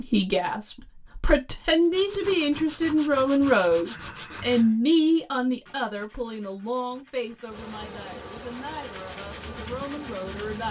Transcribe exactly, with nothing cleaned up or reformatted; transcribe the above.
he gasped, pretending to be interested in Roman roads, and me on the other pulling a long face over my diary, and neither of us was a Roman road or a